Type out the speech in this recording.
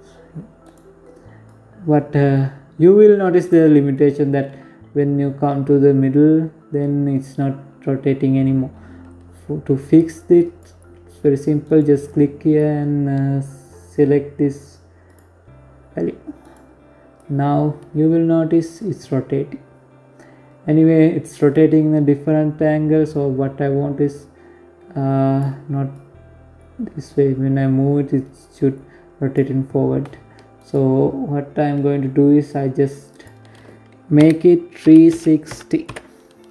But you will notice the limitation that when you come to the middle, then it's not rotating anymore. To fix it, it's very simple. Just click here and select this value. Now you will notice it's rotating. Anyway, it's rotating in a different angle, so what I want is not this way. When I move it, it should rotate in forward. So what I'm going to do is I just make it 360.